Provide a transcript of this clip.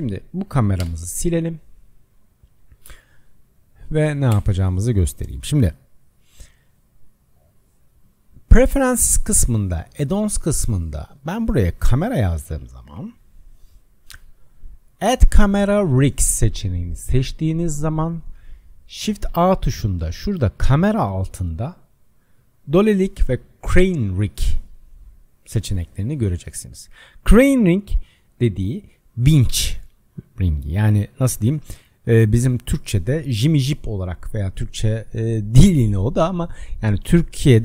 Şimdi bu kameramızı silelim ve ne yapacağımızı göstereyim. Şimdi Preferences kısmında, Add-ons kısmında ben buraya kamera yazdığım zaman Add Camera Rigs seçeneğini seçtiğiniz zaman Shift A tuşunda şurada kamera altında Dolly Rig ve Crane Rig seçeneklerini göreceksiniz. Crane Rig dediği winch ringi, yani nasıl diyeyim, bizim Türkçe'de Jimmy Jeep olarak veya Türkçe değil yine o da, ama yani Türkiye'de